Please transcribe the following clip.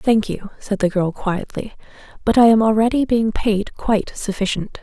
"Thank you," said the girl quietly, "but I am already being paid quite sufficient."